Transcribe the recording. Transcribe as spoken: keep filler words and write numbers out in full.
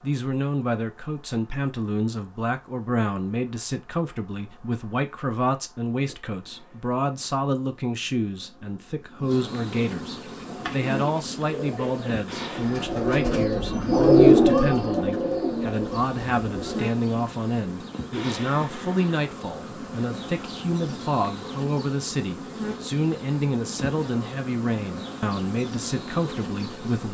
These were known by their coats and pantaloons of black or brown, made to sit comfortably, with white cravats and waistcoats, broad solid looking shoes, and thick hose or gaiters. They had all slightly bald heads, from which the right ears, unused to pen-holding, had an odd habit of standing off on end. It was now fully nightfall, and a thick humid fog hung over the city, soon ending in a settled and heavy rain, made to sit comfortably, with